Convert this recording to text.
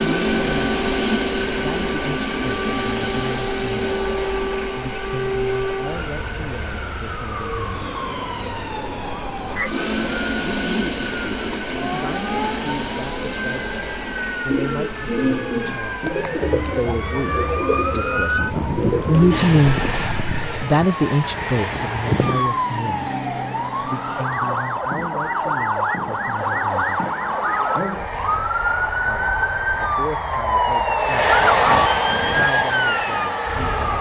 That is the ancient ghost of an Albanian spirit, who became beyond all rightful man of their father's land. Leave me to speak, because I have conceived that which thou wishest, for they might disdain perchance, since they were Greeks. Discourse of thine. Leave to me. That is the ancient ghost of an Albanian spirit, who became beyond all rightful man of their father's land. The fourth time